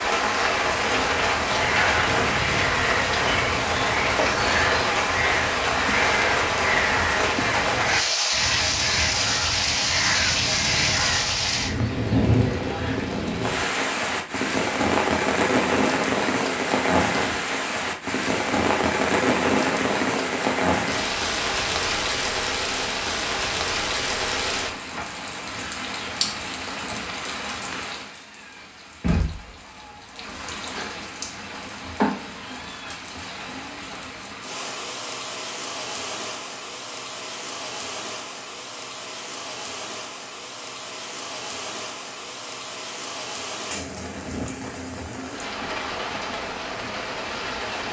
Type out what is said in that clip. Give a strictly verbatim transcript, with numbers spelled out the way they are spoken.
(no speech)